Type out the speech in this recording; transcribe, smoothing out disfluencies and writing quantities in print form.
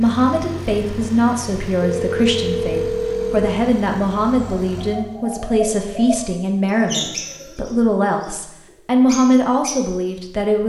Mohammedan faith was not so pure as the Christian faith, for the heaven that Muhammad believed in was a place of feasting and merriment, but little else, and Muhammad also believed that it